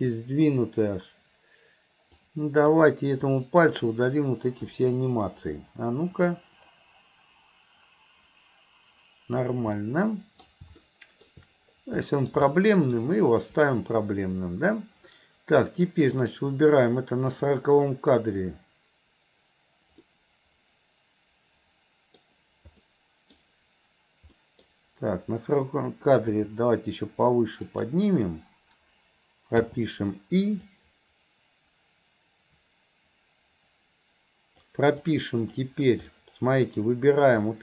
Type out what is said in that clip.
сдвинуты аж. Ну, давайте этому пальцу удалим вот эти все анимации. А ну-ка. Нормально. Если он проблемный, мы его оставим проблемным, да? Так, теперь, значит, выбираем это на 40-м кадре. Так, на 40-м кадре давайте еще повыше поднимем. Пропишем И. Пропишем теперь, смотрите, выбираем вот